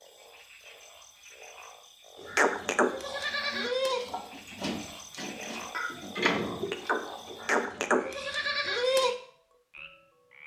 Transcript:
(no speech)